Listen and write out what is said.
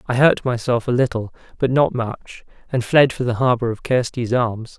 I hurt myself a little, but not much, and fled for the harbour of Kirsty's arms.